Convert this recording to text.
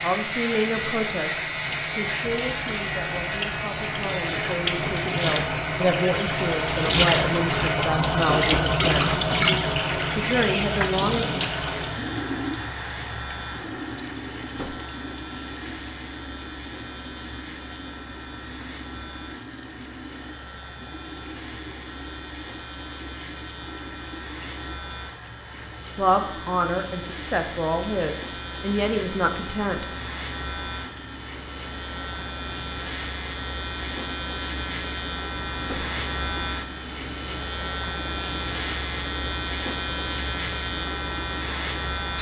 Augustine made no protest. To assure his readers that wealthy and self-employed Napoleon was taken ill would have more influence than a right administered without his knowledge and consent. The journey had been long and love, honor, and success were all his, and yet he was not content.